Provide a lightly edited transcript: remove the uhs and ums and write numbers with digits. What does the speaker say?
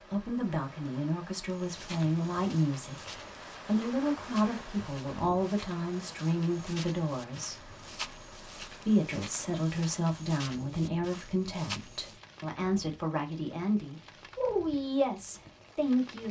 Up in the balcony an orchestra was playing light music, and a little crowd of people were all the time streaming through the doors. Beatrice settled herself down with an air of contempt. I answered for Raggedy Andy. "Oh, yes, thank you.